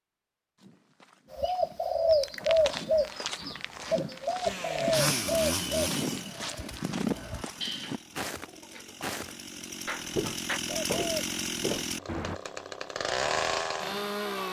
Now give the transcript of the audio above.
(no speech)